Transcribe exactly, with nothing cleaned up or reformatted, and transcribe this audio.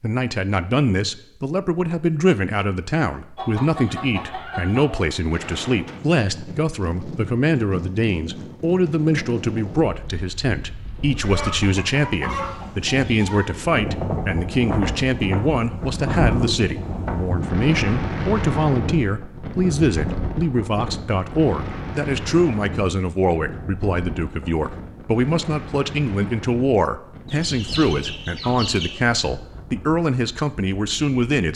The knight had not done this, the leper would have been driven out of the town, with nothing to eat, and no place in which to sleep. Last, Guthrum, the commander of the Danes, ordered the minstrel to be brought to his tent. Each was to choose a champion. The champions were to fight, and the king whose champion won was to have the city. For more information, or to volunteer, please visit LibriVox dot org. That is true, my cousin of Warwick, replied the Duke of York, but we must not plunge England into war. Passing through it, and on to the castle, the Earl and his company were soon within its